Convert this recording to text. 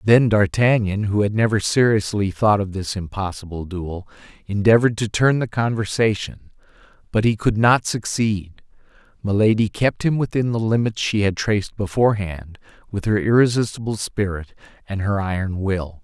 Then D'Artagnan, who had never seriously thought of this impossible duel, endeavored to turn the conversation, but he could not succeed. Milady kept him within the limits she had traced beforehand, with her irresistible spirit and her iron will.